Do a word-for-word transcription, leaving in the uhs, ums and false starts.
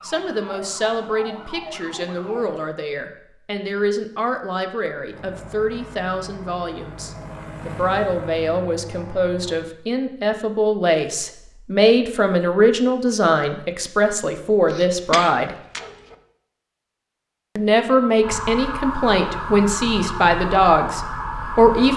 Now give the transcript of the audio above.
Some of the most celebrated pictures in the world are there, and there is an art library of thirty thousand volumes. The bridal veil was composed of ineffable lace, made from an original design expressly for this bride. Never makes any complaint when seized by the dogs, or even